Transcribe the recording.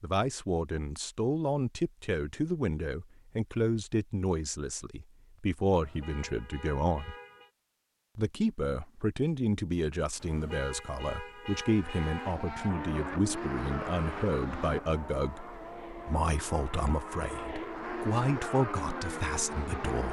The Vice Warden stole on tiptoe to the window and closed it noiselessly before he ventured to go on. The keeper, pretending to be adjusting the bear's collar, which gave him an opportunity of whispering unheard by Uggug, "My fault, I'm afraid. Quite forgot to fasten the door."